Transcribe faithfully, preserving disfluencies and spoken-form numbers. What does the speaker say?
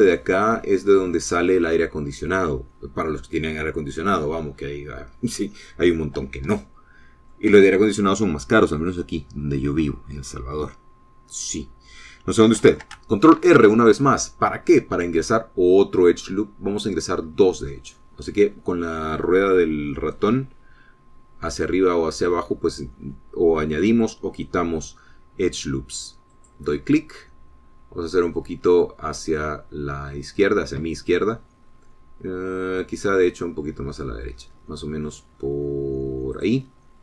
de acá es de donde sale el aire acondicionado, para los que tienen aire acondicionado, vamos, que hay, sí, hay un montón que no. Y los de aire acondicionado son más caros, al menos aquí, donde yo vivo, en El Salvador. Sí. No sé dónde usted. Control R una vez más. ¿Para qué? Para ingresar otro Edge Loop. Vamos a ingresar dos de hecho. Así que con la rueda del ratón, hacia arriba o hacia abajo, pues o añadimos o quitamos Edge Loops. Doy clic. Vamos a hacer un poquito hacia la izquierda, hacia mi izquierda. Uh, quizá de hecho un poquito más a la derecha. Más o menos por ahí.